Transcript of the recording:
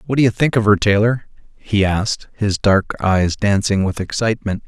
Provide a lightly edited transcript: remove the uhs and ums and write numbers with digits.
"What do you think of her, Taylor?" he asked, his dark eyes dancing with excitement.